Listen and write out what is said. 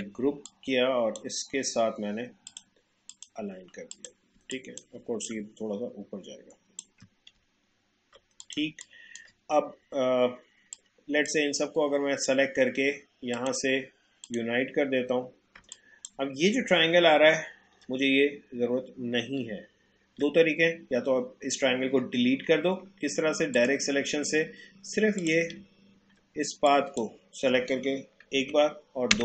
Group किया और इसके साथ मैंने अलाइन कर दिया, ठीक है। ऑफ कोर्स ये थोड़ा सा ऊपर जाएगा, ठीक। अब लेट्स से इन सबको अगर मैं सेलेक्ट करके यहाँ से यूनाइट कर देता हूँ, अब ये जो ट्रायंगल आ रहा है मुझे ये ज़रूरत नहीं है। दो तरीके हैं, या तो आप इस ट्रायंगल को डिलीट कर दो, किस तरह से, डायरेक्ट सिलेक्शन से, सिर्फ ये इस पाथ को सेलेक्ट करके एक बार और